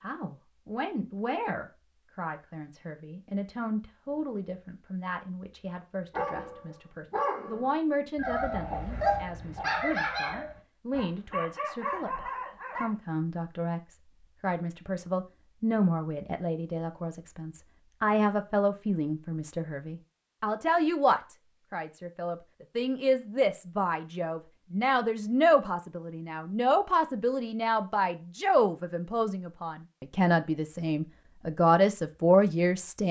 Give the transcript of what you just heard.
"How? When? Where?" cried Clarence Hervey, in a tone totally different from that in which he had first addressed Mr. Percy. The wine merchant evidently, as Mr. Hervey thought, leaned towards Sir Philip. "Come, come, Dr. X," cried Mr. Percival, "no more wit at Lady Delacour's expense. I have a fellow feeling for Mr. Hervey." "I'll tell you what," cried Sir Philip, "the thing is this, by Jove! Now there's no possibility now, by Jove, of imposing upon " "It cannot be the same. A goddess of 4 years'